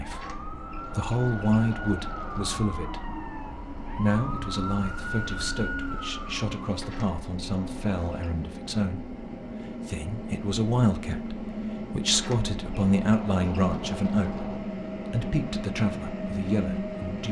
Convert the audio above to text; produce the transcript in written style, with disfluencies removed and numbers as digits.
The whole wide wood was full of it. Now it was a lithe, furtive stoat which shot across the path on some fell errand of its own. Then it was a wildcat, which squatted upon the outlying branch of an oak, and peeped at the traveller with a yellow